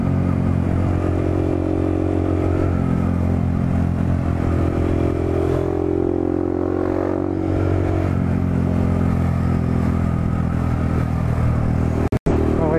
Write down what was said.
(no speech)